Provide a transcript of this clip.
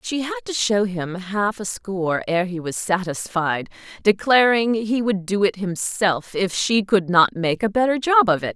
She had to show him 50 score ere he was satisfied, declaring he would do it himself if she could not make a better job of it.